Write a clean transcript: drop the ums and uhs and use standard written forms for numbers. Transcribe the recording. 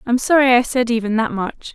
I'm sorry I said even that much.